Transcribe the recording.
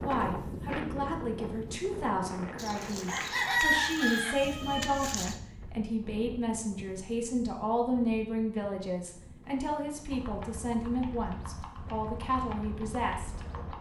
Why, I would gladly give her 2,000, cried he, for she has saved my daughter. And he bade messengers hasten to all the neighboring villages, and tell his people to send him at once all the cattle he possessed.